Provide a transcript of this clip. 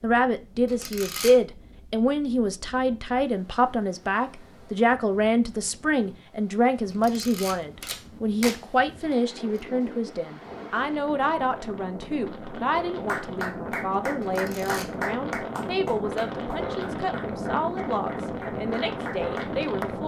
The rabbit did as he was bid, and when he was tied tight and popped on his back, the jackal ran to the spring and drank as much as he wanted. When he had quite finished, he returned to his den. I knowed I'd ought to run too, but I didn't want to leave my father laying there on the ground. The table was of the puncheons cut from solid logs, and the next day they were the